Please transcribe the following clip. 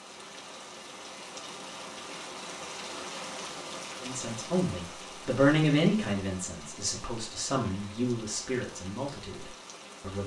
Incense only. The burning of any kind of incense is supposed to summon viewless spirits in multitude, or